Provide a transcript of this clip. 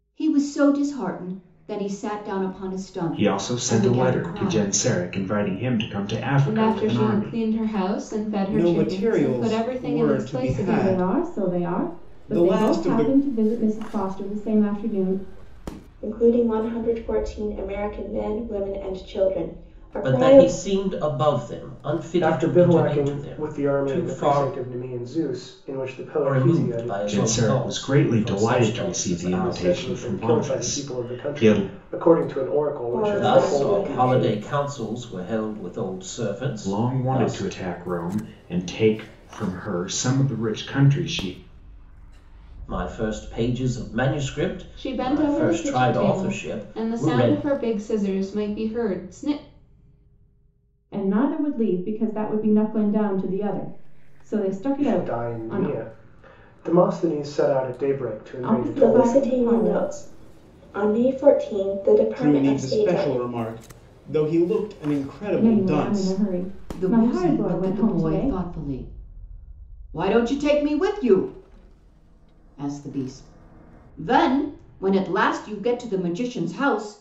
He was so disheartened that he sat down upon a stump. He also sent a letter to Genseric inviting him to come to Africa. And after she had cleaned her house and fed her chickens and put everything in its place again. They are, so they are. But they both happened to visit Mrs. Foster the same afternoon, including 114 American men, women, and children. But that he seemed above them, unfitted to relate to them, with the army of the precinct of Nemean Zeus, in which the Peloponesians Genseric was greatly delighted to receive the invitation from Boniface. According to an oracle, thus holiday councils were held with old servants. Long wanted to attack Rome and take from her some of the rich countries she. My first pages of manuscript, she bent over first tried authorship, and the sound of her big scissors might be heard snip. And neither would leave because that would be knuckling down to the other. So they stuck it out. Die in Nemea. Demosthenes set out at daybreak to invade the Lusitanian notes. On May 14, the Department of State. A special remark, though he looked an incredible dunce. The woozy looked at the boy thoughtfully. Why don't you take me with you? Asked the beast. Then, when at last you get to the magician's house,